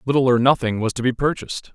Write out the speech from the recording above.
Little or nothing was to be purchased.